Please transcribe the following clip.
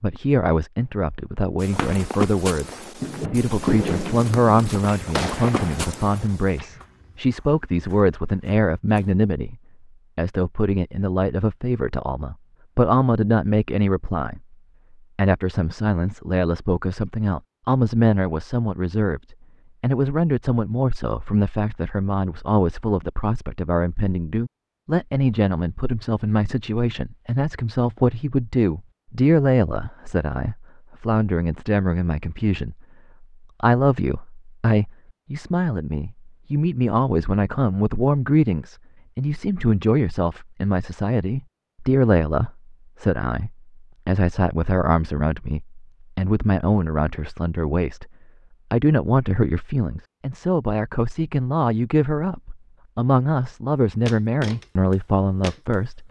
But here I was interrupted without waiting for any further words. The beautiful creature flung her arms around me and clung to me with a fond embrace. She spoke these words with an air of magnanimity, as though putting it in the light of a favor to Alma. But Alma did not make any reply, and after some silence Layla spoke of something else. Alma's manner was somewhat reserved, and it was rendered somewhat more so from the fact that her mind was always full of the prospect of our impending doom. Let any gentleman put himself in my situation, and ask himself what he would do. "Dear Layla," said I, floundering and stammering in my confusion, "I love you. You smile at me. You meet me always when I come with warm greetings, and you seem to enjoy yourself in my society." "Dear Layla," said I, as I sat with her arms around me, and with my own around her slender waist, "I do not want to hurt your feelings, and so by our Kosekin law you give her up. Among us, lovers never marry, generally fall in love first.